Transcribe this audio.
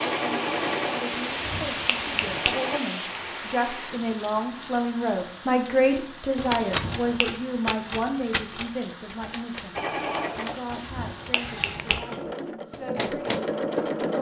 unnecessarily hasty figure of a woman dressed in a long flowing robe. My great desire was that you might one day be convinced of my innocence, and God has granted this desire. So pray,